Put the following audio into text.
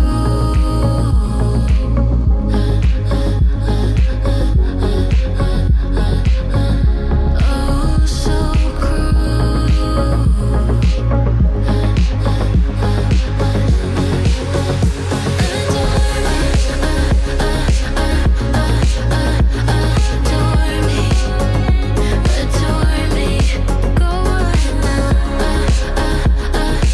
(no speech)